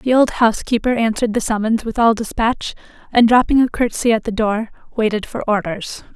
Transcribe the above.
The old housekeeper answered the summons with all dispatch, and dropping a curtsy at the door, waited for orders.